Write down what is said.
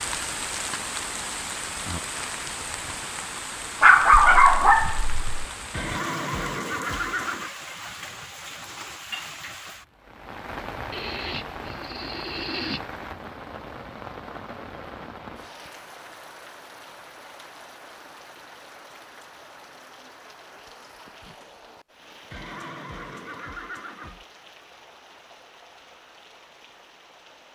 (no speech)